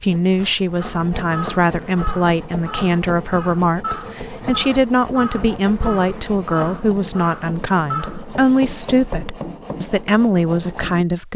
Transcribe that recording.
She knew she was sometimes rather impolite in the candor of her remarks, and she did not want to be impolite to a girl who was not unkind, only stupid. That Emily was a kind of